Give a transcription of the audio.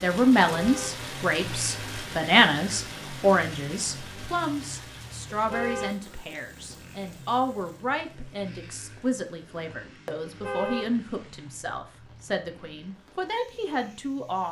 There were melons, grapes, bananas, oranges, plums, strawberries, and pears, and all were ripe and exquisitely flavored. Those before he unhooked himself, said the queen, for then he had 2 arms.